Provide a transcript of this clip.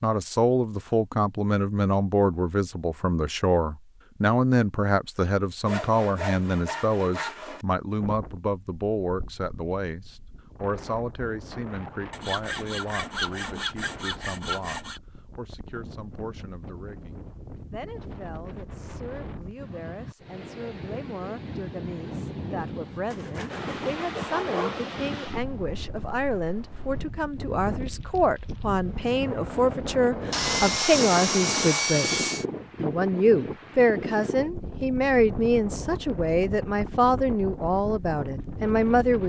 Not a soul of the full complement of men on board were visible from the shore. Now and then perhaps the head of some taller hand than his fellows might loom up above the bulwarks at the waist, or a solitary seaman creep quietly aloft to read the sheet through some block, or secure some portion of the rigging. Then it fell that Sir Bleoberis and Sir Blamor Durgamis, that were brethren, they had summoned the King Anguish of Ireland for to come to Arthur's court upon pain of forfeiture of King Arthur's good grace. He won you, fair cousin. He married me in such a way that my father knew all about it, and my mother was